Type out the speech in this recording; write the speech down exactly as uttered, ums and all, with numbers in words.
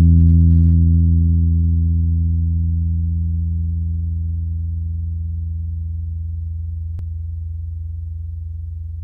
(no speech)